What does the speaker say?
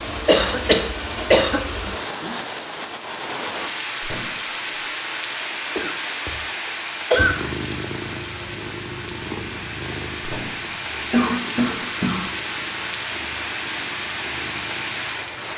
(no speech)